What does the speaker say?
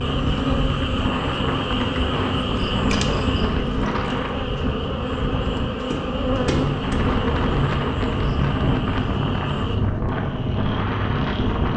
(no speech)